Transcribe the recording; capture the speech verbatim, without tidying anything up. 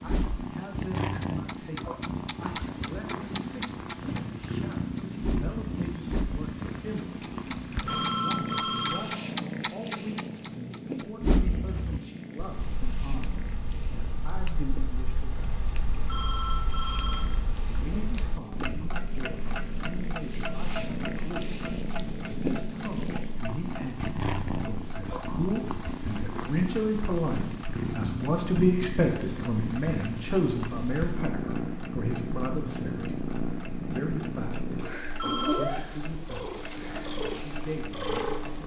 Polite, as was to be expected from a man chosen by Mayor Packer for his private secretary. Very devout, but perfectly officer, she gave